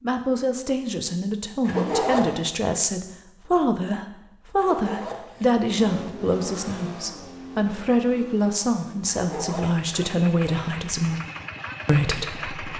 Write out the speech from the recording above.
Mademoiselle Stangerson, in a tone of tender distress, said, "Father, Father." Daddy Jacques blows his nose, and Frederic Larsan himself is obliged to turn away to hide his emotion.